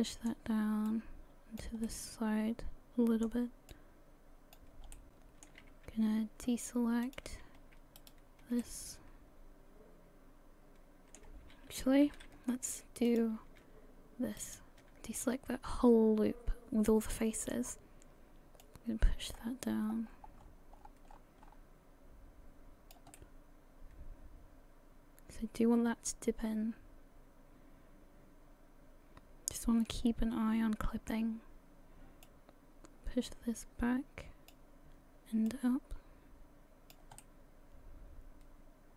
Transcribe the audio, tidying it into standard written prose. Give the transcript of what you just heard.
push that down into this side a little bit. Gonna deselect this. Actually, let's do this. Deselect that whole loop with all the faces. I'm gonna push that down. So I do want that to dip in. Just want to keep an eye on clipping. Push this back and up.